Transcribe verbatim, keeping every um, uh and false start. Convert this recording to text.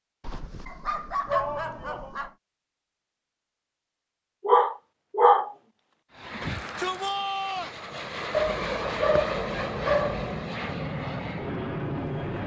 (no speech)